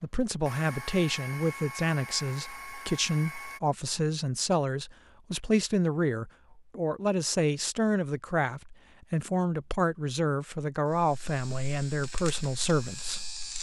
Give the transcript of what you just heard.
The principal habitation, with its annexes, kitchen, offices, and cellars, was placed in the rear, or let us say stern of the craft, and formed a part reserved for the Garral family and their personal servants.